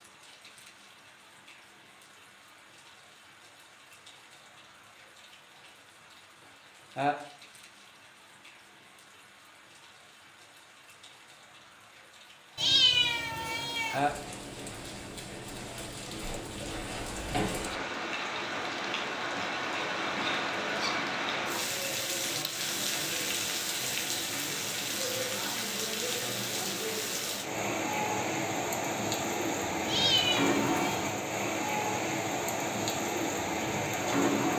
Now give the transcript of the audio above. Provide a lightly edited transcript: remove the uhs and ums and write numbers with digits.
(no speech)